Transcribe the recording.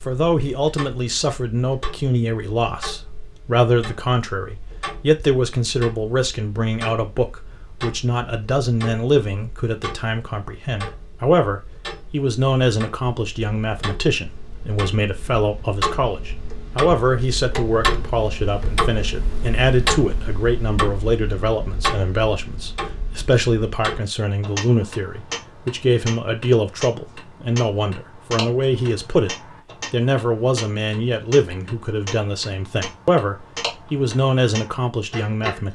For though he ultimately suffered no pecuniary loss, rather the contrary, yet there was considerable risk in bringing out a book which not a dozen men living could at the time comprehend. However, he was known as an accomplished young mathematician, and was made a fellow of his college. However, he set to work to polish it up and finish it, and added to it a great number of later developments and embellishments, especially the part concerning the lunar theory, which gave him a deal of trouble, and no wonder, for in the way he has put it, there never was a man yet living who could have done the same thing. However, he was known as an accomplished young mathematician.